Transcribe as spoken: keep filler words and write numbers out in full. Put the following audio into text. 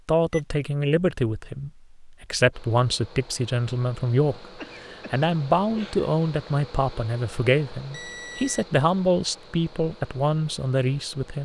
thought of taking a liberty with him, except once a tipsy gentleman from York, and I am bound to own that my papa never forgave him. He set the humblest people at once on their ease with him,